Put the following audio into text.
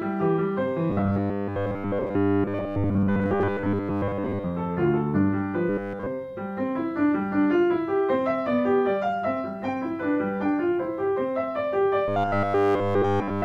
(no speech)